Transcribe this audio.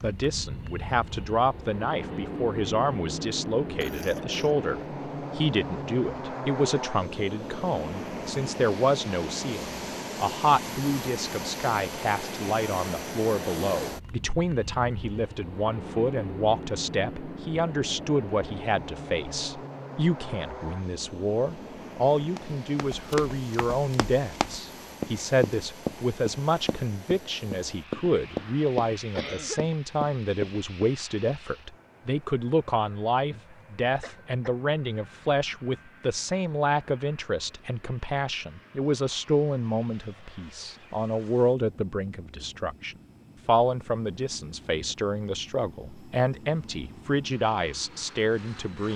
Edison would have to drop the knife before his arm was dislocated at the shoulder. He didn't do it. It was a truncated cone, since there was no ceiling. A hot blue disk of sky cast light on the floor below. Between the time he lifted one foot and walked a step, he understood what he had to face. You can't win this war. All you can do is hurry your own deaths. He said this with as much conviction as he could, realizing at the same time that it was wasted effort. They could look on life, death, and the rending of flesh with the same lack of interest and compassion. It was a stolen moment of peace on a world at the brink of destruction, fallen from the Edison's face during the struggle, and empty, frigid eyes stared into Breen.